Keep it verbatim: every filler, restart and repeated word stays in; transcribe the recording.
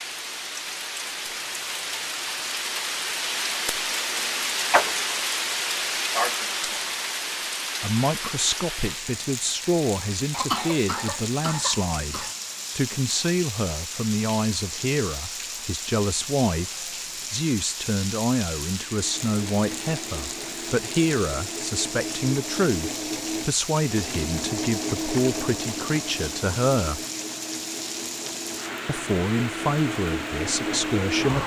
A microscopic bit of straw has interfered with the landslide. To conceal her from the eyes of Hera, his jealous wife, Zeus turned Io into a snow-white heifer, but Hera, suspecting the truth, persuaded him to give the poor pretty creature to her. Therefore, in favour of this excursion